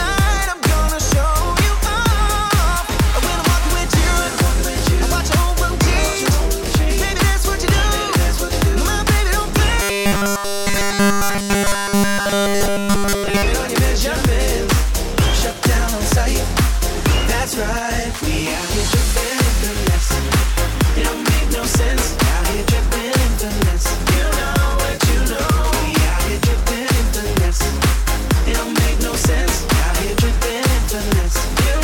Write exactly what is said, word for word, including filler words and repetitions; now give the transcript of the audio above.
(no speech)